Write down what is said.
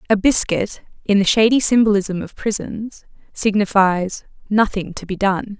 A biscuit, in the shady symbolism of prisons, signifies nothing to be done.